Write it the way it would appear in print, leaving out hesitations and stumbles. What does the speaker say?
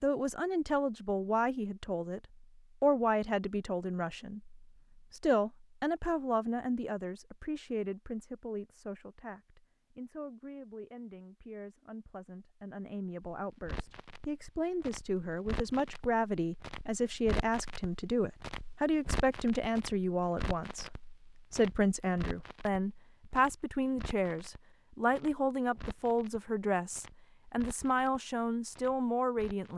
though it was unintelligible why he had told it, or why it had to be told in Russian. Still, Anna Pavlovna and the others appreciated Prince Hippolyte's social tact in so agreeably ending Pierre's unpleasant and unamiable outburst. He explained this to her with as much gravity as if she had asked him to do it. "How do you expect him to answer you all at once?" said Prince Andrew. Then passed between the chairs, lightly holding up the folds of her dress, and the smile shone still more radiantly